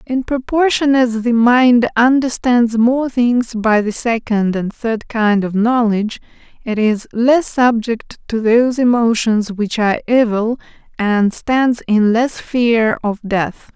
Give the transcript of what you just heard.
In proportion as the mind understands more things by the second and third kind of knowledge, it is less subject to those emotions which are evil and stands in less fear of death.